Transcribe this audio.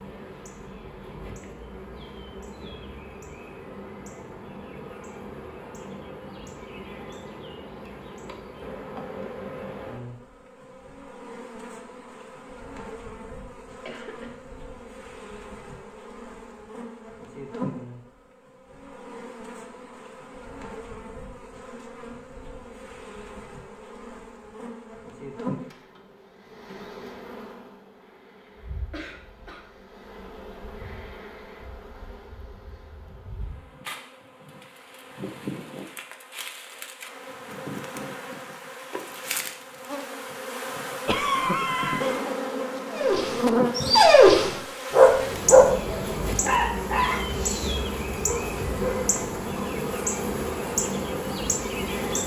(no speech)